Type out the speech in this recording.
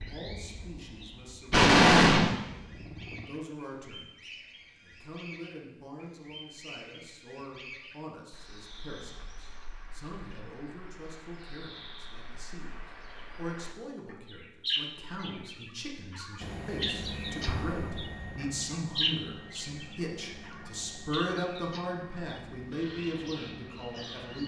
All species must survive. Those are our terms. They come and live in barns alongside us or on us as parasites. Some have over-trustful characters like the seals, or exploitable characters like cows and chickens who should face to bread, need some hunger, some itch to spur it up the hard path we lately have learned to call evolution.